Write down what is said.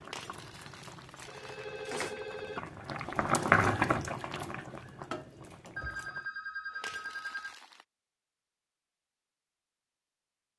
(no speech)